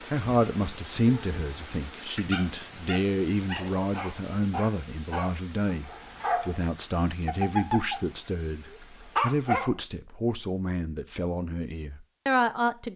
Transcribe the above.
How hard it must have seemed to her to think she didn't dare even to ride with her own brother in the light of day, without starting at every bush that stirred, at every footstep, horse or man, that fell on her ear.